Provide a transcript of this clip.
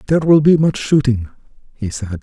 "There will be much shooting," he said.